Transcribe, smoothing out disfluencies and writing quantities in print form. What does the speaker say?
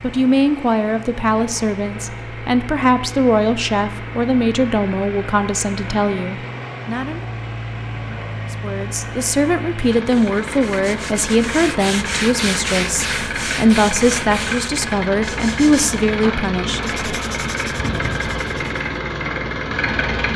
but you may inquire of the palace servants, and perhaps the royal chef or the major domo will condescend to tell you. Not in these words, the servant repeated them word for word as he had heard them to his mistress, and thus his theft was discovered, and he was severely punished.